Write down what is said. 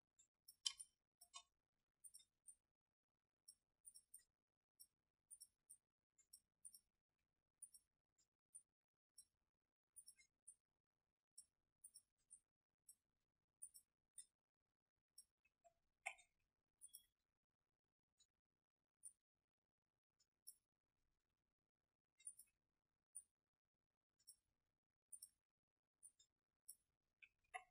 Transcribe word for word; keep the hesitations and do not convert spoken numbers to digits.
(no speech)